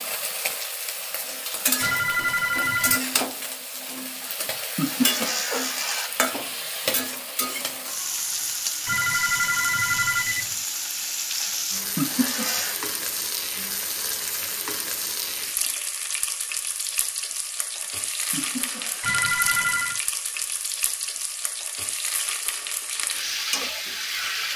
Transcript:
(no speech)